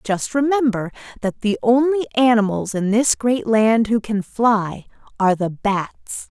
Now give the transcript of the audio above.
Just remember that the only animals in this great land who can fly are the bats.